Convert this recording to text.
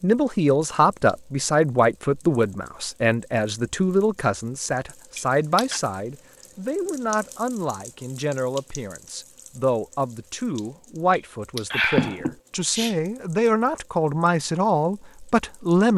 Nimbleheels hopped up beside Whitefoot the Wood Mouse, and as the two little cousins sat side by side, they were not unlike in general appearance, though of the two, Whitefoot was the prettier. To say they are not called mice at all, but lemons.